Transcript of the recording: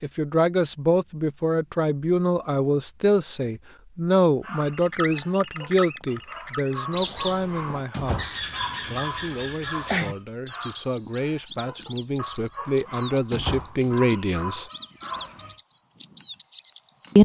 If you drag us both before a tribunal, I will still say, no, my daughter is not guilty. There is no crime in my house. Glancing over his shoulder, he saw a grayish patch moving swiftly under the shifting radiance.